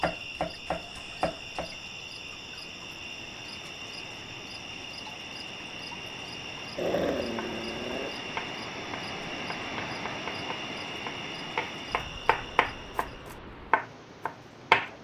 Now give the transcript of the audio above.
(no speech)